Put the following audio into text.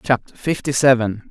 Chapter 57.